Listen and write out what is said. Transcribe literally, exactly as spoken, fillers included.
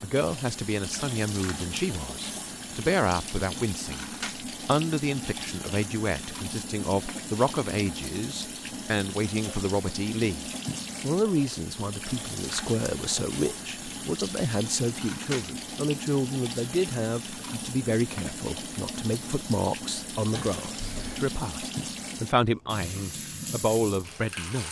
A girl has to be in a sunnier mood than she was, to bear up without wincing, under the infliction of a duet consisting of The Rock of Ages and Waiting for the Robert E. Lee. One of the reasons why the people in the square were so rich was that they had so few children, and the children that they did have had to be very careful not to make footmarks on the grass. To repast, and found him eyeing a bowl of bread and milk